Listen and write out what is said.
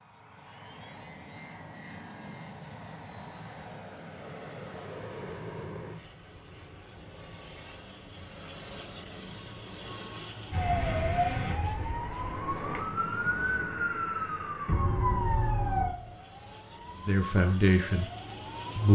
Their foundation